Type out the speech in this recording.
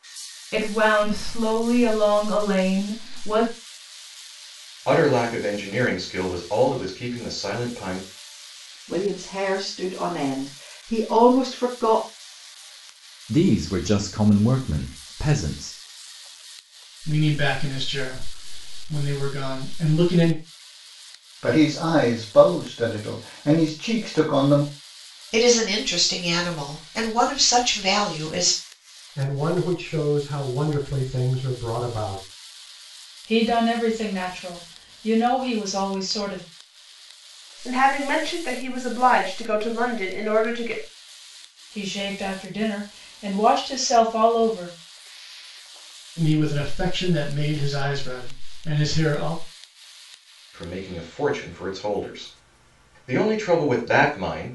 It wound slowly along a lane. Utter lack of engineering skill was all that was keeping the silent pine. William's hair stood on end. He almost forgot. These were just common workmen, peasants. Leaning back in his chair when they were gone and looking in. But his eyes bulged a little and his cheeks took on them. It is an interesting animal and one of such value as... and one which shows how wonderfully things are brought about. He done everything natural. You know, he was always sort of... And having mentioned that he was obliged to go to London in order to get... He shaved after dinner and washed himself all over. Me with an affection that made his eyes red, and his hair up. For making a fortune for its holders. The only trouble with that mine